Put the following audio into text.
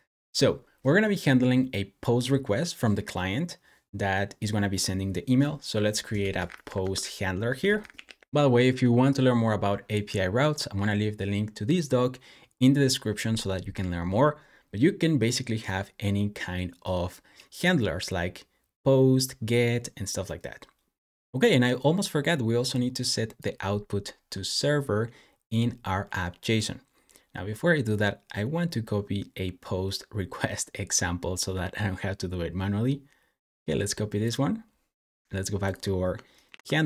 So we're going to be handling a post request from the client that is going to be sending the email. So let's create a post handler here. By the way, if you want to learn more about API routes, I'm going to leave the link to this doc in the description so that you can learn more. But you can basically have any kind of handlers like post, get, and stuff like that. Okay, and I almost forgot, we also need to set the output to server in our app.json. Now, before I do that, I want to copy a post request example so that I don't have to do it manually. Okay, let's copy this one. Let's go back to our